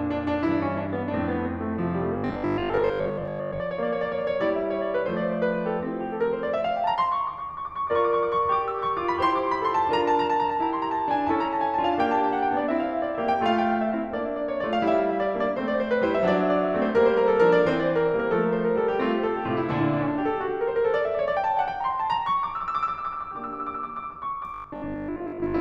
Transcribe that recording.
(no speech)